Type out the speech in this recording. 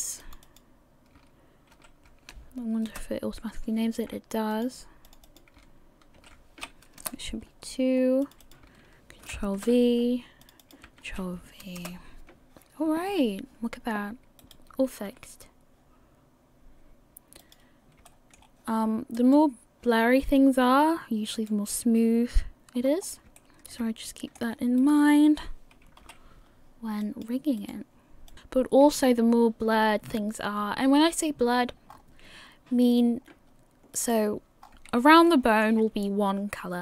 it. I wonder if it automatically names it. It does. It should be 2. Control V. Control V. Alright, look at that. All fixed. The more blurry things are, usually the more smooth it is. So I just keep that in mind when rigging it. But also the more blurred things are, and when I say blurred, so around the bone will be one color.